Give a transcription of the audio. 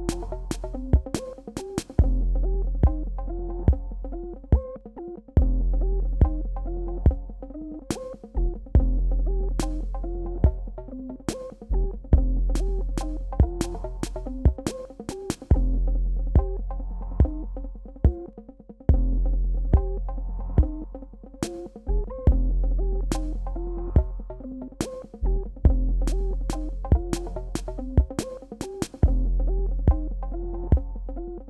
(no speech)